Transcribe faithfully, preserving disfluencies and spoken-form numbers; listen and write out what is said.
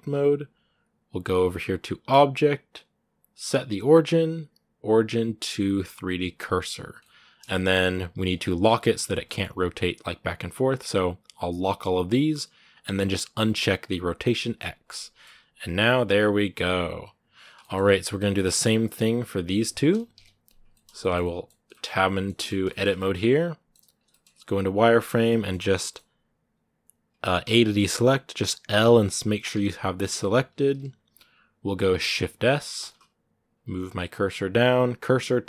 mode. We'll go over here to Object, set the origin, origin to three D cursor. And then we need to lock it so that it can't rotate like back and forth. So I'll lock all of these and then just uncheck the rotation X. And now there we go. All right, so we're going to do the same thing for these two. So I will tab into edit mode here. Let's go into wireframe and just uh, A to deselect, just L and make sure you have this selected. We'll go Shift S, move my cursor down, cursor